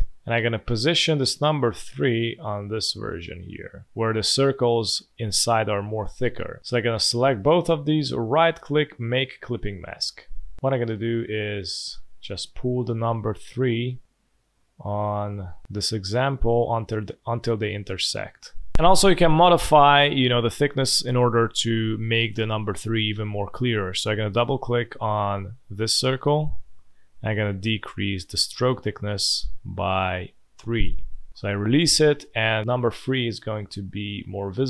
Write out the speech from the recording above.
And I'm going to position this number 3 on this version here, where the circles inside are more thicker. So I'm going to select both of these, right click, make clipping mask. What I'm going to do is just pull the number 3 on this example until they intersect. And also you can modify, the thickness in order to make the number 3 even more clearer. So I'm going to double click on this circle. I'm going to decrease the stroke thickness by 3. So I release it and number 3 is going to be more visible.